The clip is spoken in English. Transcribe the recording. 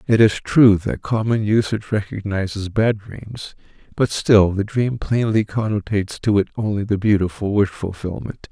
It is true that common usage recognizes bad dreams, but still the dream plainly connotates to it only the beautiful wish fulfillment.